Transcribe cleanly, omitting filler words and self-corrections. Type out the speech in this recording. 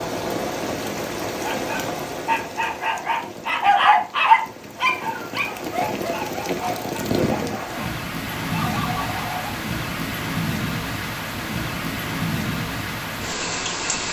(no speech)